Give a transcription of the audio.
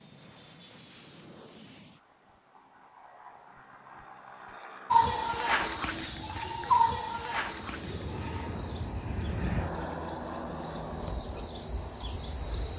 (no speech)